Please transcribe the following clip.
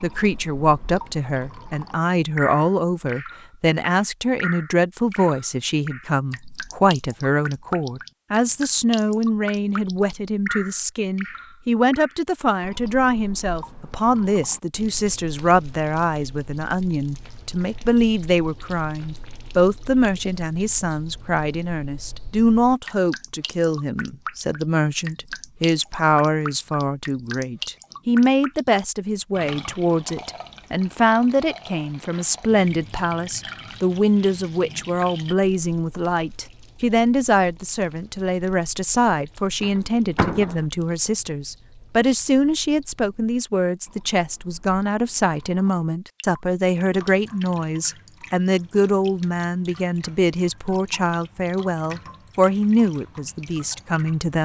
The creature walked up to her and eyed her all over, then asked her in a dreadful voice if she had come quite of her own accord. As the snow and rain had wetted him to the skin, he went up to the fire to dry himself. Upon this the two sisters rubbed their eyes with an onion to make believe they were crying. Both the merchant and his sons cried in earnest. "Do not hope to kill him," said the merchant. "His power is far too great." He made the best of his way towards it, and found that it came from a splendid palace, the windows of which were all blazing with light. She then desired the servant to lay the rest aside, for she intended to give them to her sisters. But as soon as she had spoken these words, the chest was gone out of sight in a moment. At supper they heard a great noise, and the good old man began to bid his poor child farewell, for he knew it was the beast coming to them.